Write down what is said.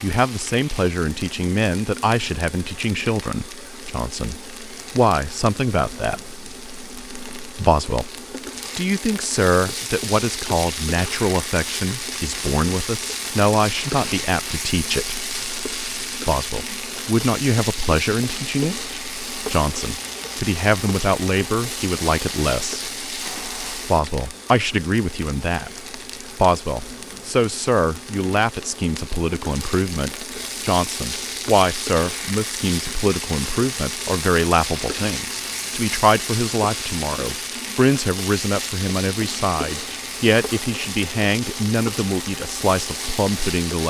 You have the same pleasure in teaching men that I should have in teaching children. Johnson. Why, something about that. Boswell. Do you think, sir, that what is called natural affection is born with us? No, I should not be apt to teach it. Boswell. Would not you have a pleasure in teaching it? Johnson. Could he have them without labor, he would like it less. Boswell. I should agree with you in that. Boswell. So, sir, you laugh at schemes of political improvement. Johnson. Why, sir, most schemes of political improvement are very laughable things. To be tried for his life tomorrow. Friends have risen up for him on every side. Yet, if he should be hanged, none of them will eat a slice of plum pudding the less.